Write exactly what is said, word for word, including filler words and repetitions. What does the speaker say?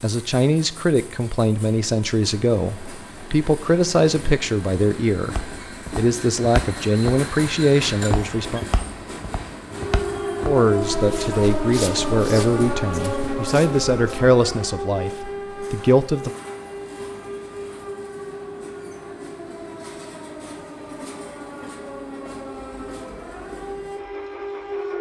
As a Chinese critic complained many centuries ago, people criticize a picture by their ear. It is this lack of genuine appreciation that is responsible for horrors that today greet us wherever we turn. Beside this utter carelessness of life, the guilt of the